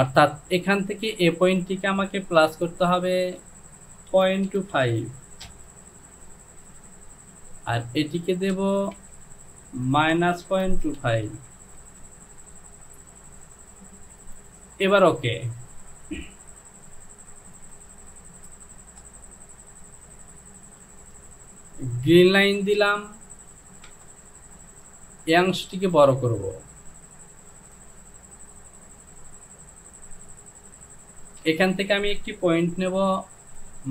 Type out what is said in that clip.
অর্থাৎ এখান থেকে এ পয়েন্টটিকে আমাকে প্লাস করতে হবে 0.25 আর এটিকে দেব -0.25। এবার ওকে, গ্রিন লাইন দিলাম, এই অংশটিকে বড় করব, এখান থেকে আমি একটি পয়েন্ট নেব